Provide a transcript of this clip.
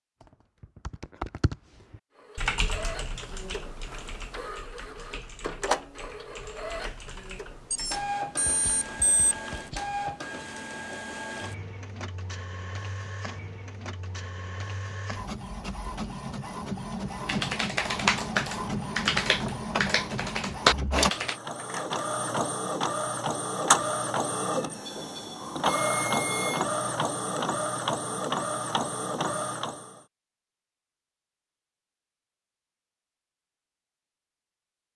(no speech)